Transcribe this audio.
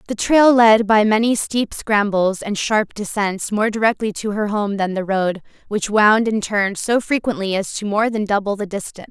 The trail led by many steep scrambles and sharp descents more directly to her home than the road, which wound and turned so frequently as to more than double the distance.